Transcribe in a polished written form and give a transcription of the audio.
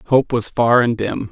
Hope was far and dim.